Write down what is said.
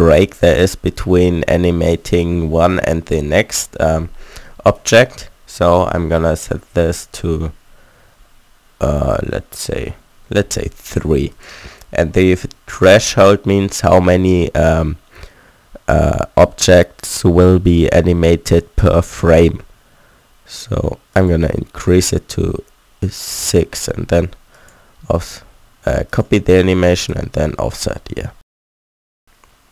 break there is between animating one and the next object. So I'm gonna set this to let's say 3, and the threshold means how many objects will be animated per frame. So I'm gonna increase it to 6, and then copy the animation and then offset here.